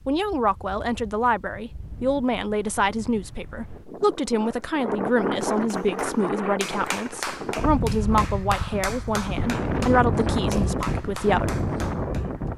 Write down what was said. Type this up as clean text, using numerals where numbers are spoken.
When young Rockwell entered the library, the old man laid aside his newspaper, looked at him with a kindly grimness on his big, smooth, ruddy countenance, rumpled his mop of white hair with one hand, and rattled the keys in his pocket with the other.